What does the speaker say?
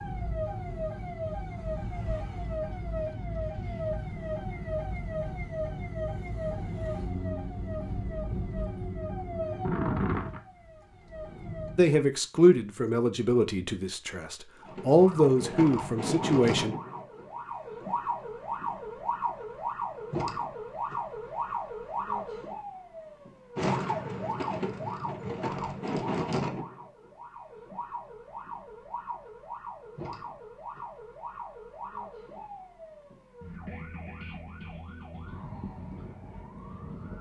They have excluded from eligibility to this trust all of those who, from situation